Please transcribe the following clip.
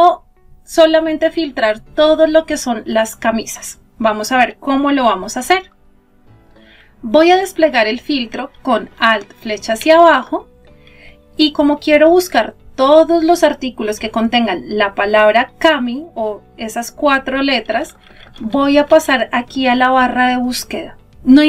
solamente filtrar todo lo que son las camisas. Vamos a ver cómo lo vamos a hacer. Voy a desplegar el filtro con Alt flecha hacia abajo y como quiero buscar todos los artículos que contengan la palabra Cami o esas 4 letras, voy a pasar aquí a la barra de búsqueda. No